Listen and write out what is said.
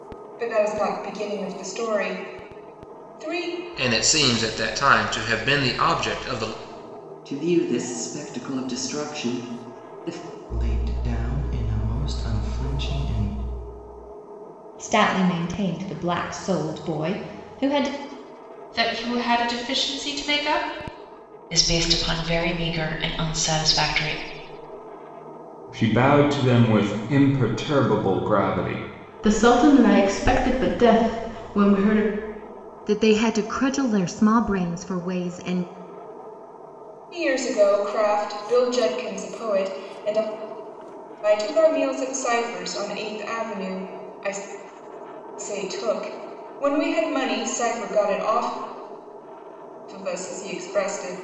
But that is not the beginning of the story. 3. And it seems at that time to have been the object of the... To view this spectacle of destruction, laid down in a most unflinching and stoutly maintained the black-souled boy, who had a deficiency to make up, is based upon very meager and unsatisfactory. She bowed to them with imperturbable gravity. The Sultan and I expected but death when we heard that they had to cudgel their small brains for ways and... Years ago, Kraft, Bill Judkins, a poet, and I took our meals at Cypher's on 8th Avenue. I say took. When we had money, Cypher got it off of us, as he expressed it.